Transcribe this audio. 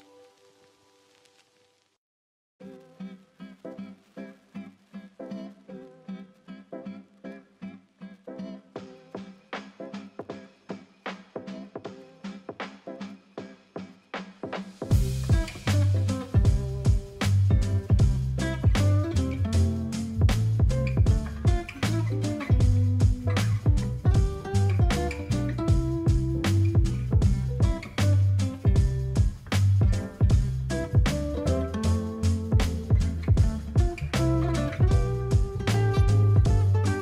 (no speech)